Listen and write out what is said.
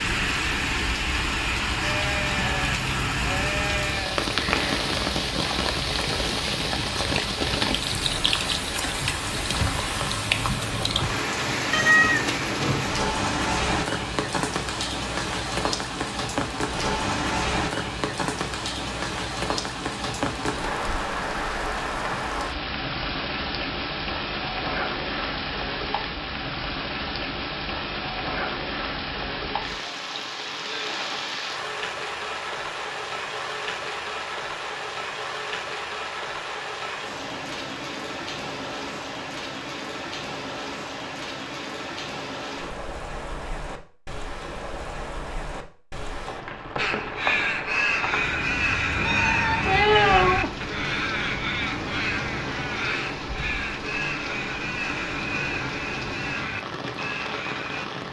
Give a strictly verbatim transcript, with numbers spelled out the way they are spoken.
(no speech)